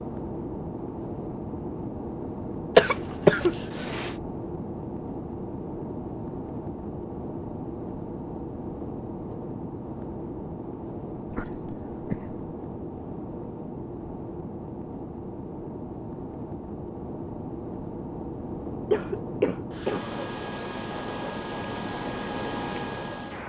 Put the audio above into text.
(no speech)